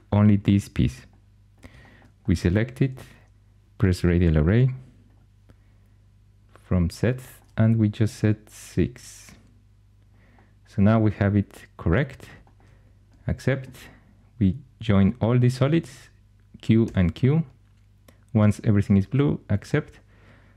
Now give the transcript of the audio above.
only this piece. We select it, press radial array from set, and we just set 6. So now we have it correct. Accept. We join all the solids, Q and Q. Once everything is blue, accept.